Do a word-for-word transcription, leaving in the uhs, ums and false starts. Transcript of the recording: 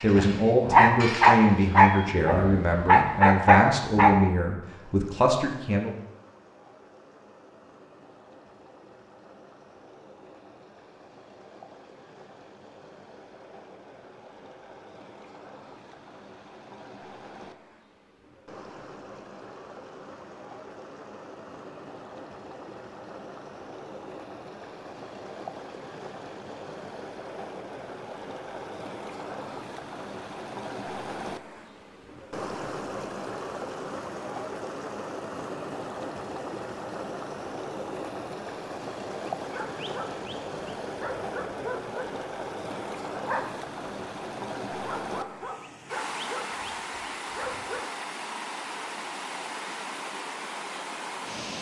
There was an old timber frame behind her chair, I remember, and a vast oval mirror with clustered candles.